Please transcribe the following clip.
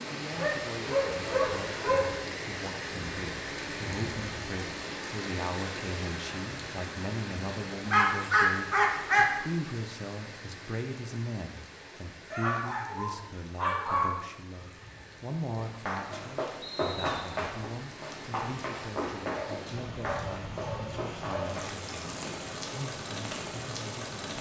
Yeah, the way we connect waterfalls is through watching the movement through the hour Keihenshi. Like many another woman in those days, she proved herself as brave as a man and freely risked her life for those she loved. One more connection, and that a little one, is Rinki Kochi and Kyoko Hatano in Toy Story 2.